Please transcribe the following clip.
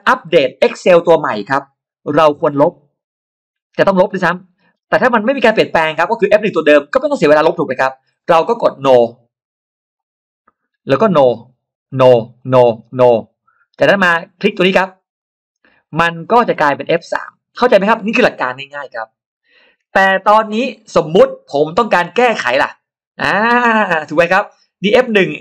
อัปเดต Excel ตัวใหม่ครับเราควรลบจะต้องลบด้วยซ้ำแต่ถ้ามันไม่มีการเปลี่ยนแปลงครับก็คือ F1 ตัวเดิมก็ไม่ต้องเสียเวลาลบถูกไหมครับเราก็กด no แล้วก็ no จากนั้นมาคลิกตัวนี้ครับมันก็จะกลายเป็น F3 เข้าใจไหมครับนี่คือหลักการง่ายๆครับแต่ตอนนี้สมมุติผมต้องการแก้ไขล่ะถูกไหมครับ F1